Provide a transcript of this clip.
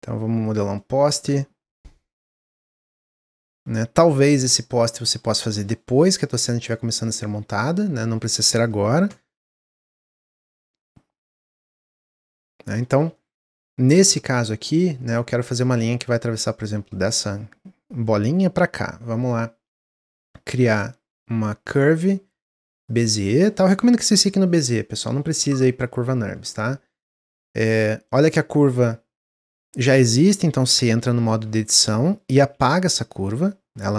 Então vamos modelar um poste. Né? Talvez esse poste você possa fazer depois que a tua cena estiver começando a ser montada, né? Não precisa ser agora. Né? Então, nesse caso aqui, né, eu quero fazer uma linha que vai atravessar, por exemplo, dessa bolinha para cá. Vamos lá criar uma curve Bezier, tá? Eu recomendo que vocês fiquem no Bezier, pessoal. Não precisa ir para a curva NURBS, tá? Olha que a curva já existe, então você entra no modo de edição e apaga essa curva. Ela